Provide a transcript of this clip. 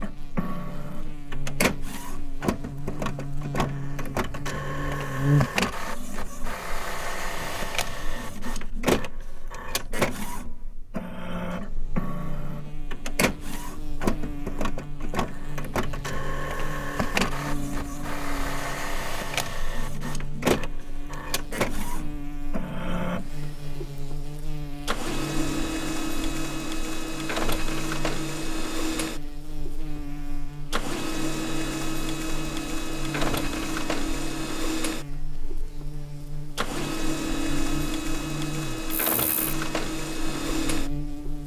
(no speech)